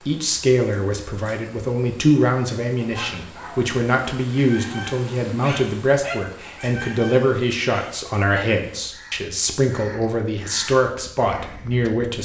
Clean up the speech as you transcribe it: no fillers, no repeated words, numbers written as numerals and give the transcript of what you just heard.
Each scaler was provided with only 2 rounds of ammunition, which were not to be used until he had mounted the breastwork and could deliver his shots on our heads, sprinkled over the historic spot near which a